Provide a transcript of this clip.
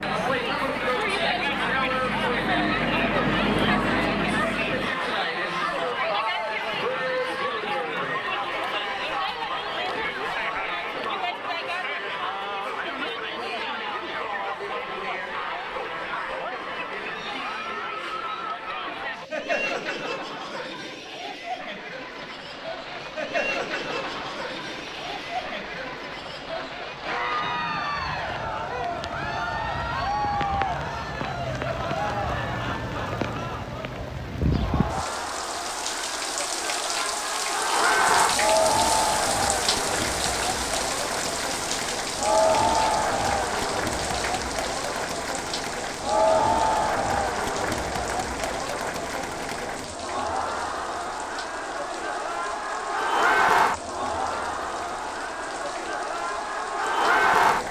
(no speech)